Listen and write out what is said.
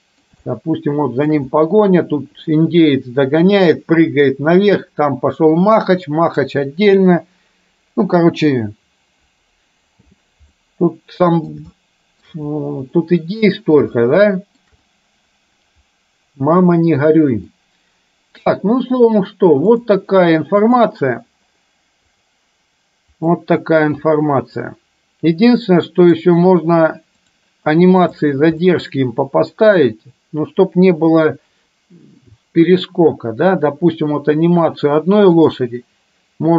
Допустим, вот за ним погоня, тут индеец догоняет, прыгает наверх, там пошел махач, махач отдельно. Ну, короче, тут идей столько, да? Мама, не горюй. Так, ну, словом, что, вот такая информация. Вот такая информация. Единственное, что еще можно анимации задержки им попоставить, но чтоб не было перескока, да, допустим, вот анимацию одной лошади